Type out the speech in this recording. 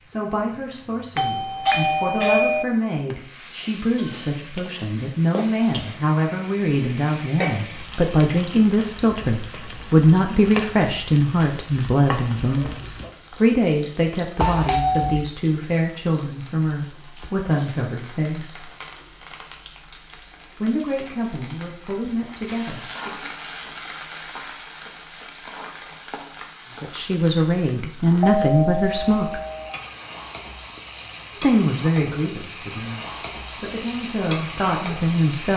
So by her sorceries, and for the love of her maid, she brewed such a potion that no man, however wearied and outworn, but by drinking this philtre, would not be refreshed in heart and blood and bones. 3 days they kept the bodies of these 2 fair children from earth, with uncovered face. When the great company were fully met together, but she was arrayed in nothing but her smock. This thing was very grievous to them, but the damsel thought within himself